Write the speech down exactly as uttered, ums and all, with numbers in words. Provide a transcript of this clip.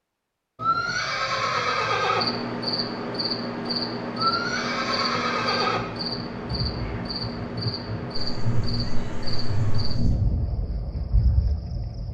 (no speech)